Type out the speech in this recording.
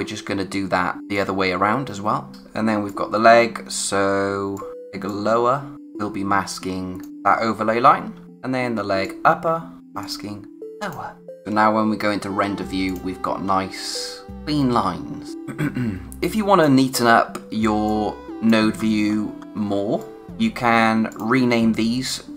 we're just going to do that the other way around as well. And then we've got the leg, so leg lower, we'll be masking that overlay line. And then the leg upper, masking lower. So now when we go into render view, we've got nice clean lines. If you want to neaten up your node view more, you can rename these